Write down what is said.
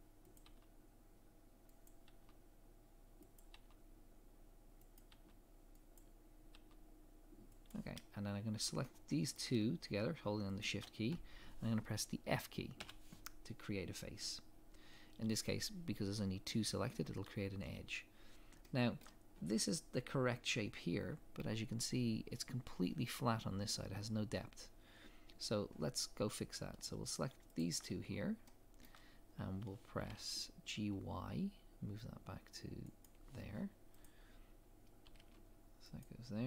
Okay, and then I'm going to select these two together, holding on the Shift key, and I'm going to press the F key to create a face. In this case, because there's only two selected, it'll create an edge. Now, this is the correct shape here, but as you can see, it's completely flat on this side. It has no depth. So let's go fix that. So we'll select these two here, and we'll press GY, move that back to there. So that goes there.